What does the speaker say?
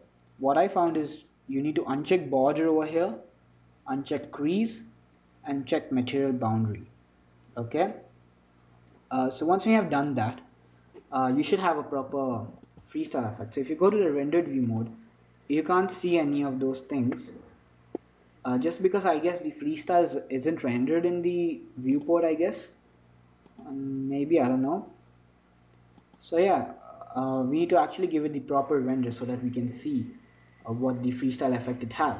what I found is you need to uncheck border over here, uncheck crease, and check material boundary. Okay, so once we have done that, you should have a proper freestyle effect. So if you go to the rendered view mode, you can't see any of those things, just because I guess the freestyle isn't rendered in the viewport, I guess. Maybe, I don't know. So yeah, we need to actually give it the proper render so that we can see what the freestyle effect it has.